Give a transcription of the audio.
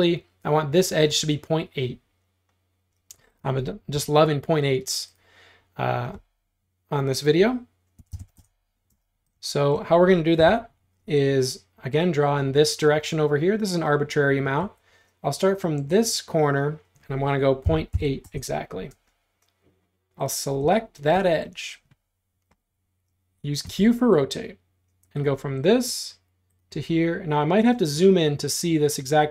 I want this edge to be 0.8. I'm just loving 0.8s on this video. So how we're going to do that is, again, draw in this direction over here. This is an arbitrary amount. I'll start from this corner, and I want to go 0.8 exactly. I'll select that edge, use Q for rotate, and go from this to here. Now I might have to zoom in to see this exact